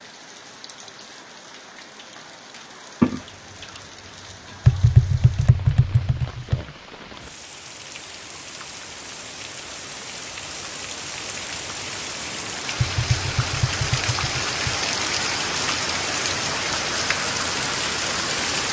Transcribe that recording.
(no speech)